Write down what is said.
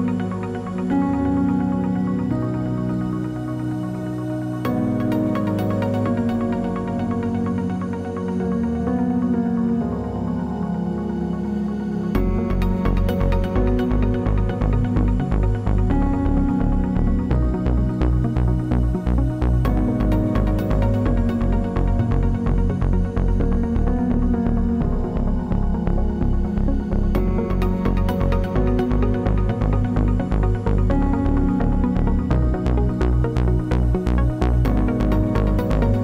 (no speech)